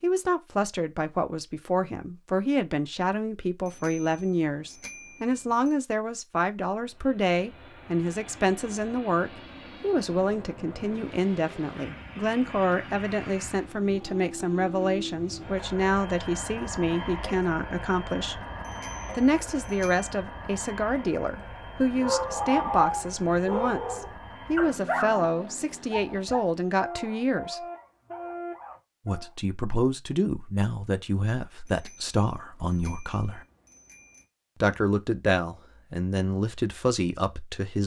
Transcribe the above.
He was not flustered by what was before him, for he had been shadowing people for 11 years, and as long as there was $5 per day and his expenses in the work, he was willing to continue indefinitely. Glencore evidently sent for me to make some revelations, which now that he sees me, he cannot accomplish. The next is the arrest of a cigar dealer who used stamp boxes more than once. He was a fellow 68 years old and got 2 years. What do you propose to do now that you have that star on your collar? Doctor looked at Dal and then lifted Fuzzy up to his